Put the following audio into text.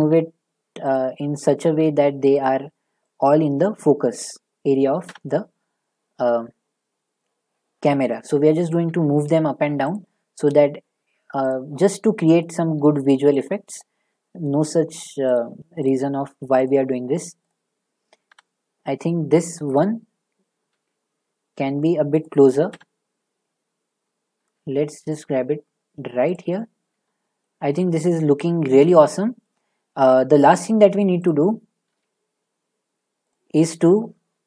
it in such a way that they are all in the focus area of the camera. So we are just going to move them up and down so that just to create some good visual effects. No such reason of why we are doing this. I think this one can be a bit closer. Let's just grab it right here. I think this is looking really awesome. The last thing that we need to do is to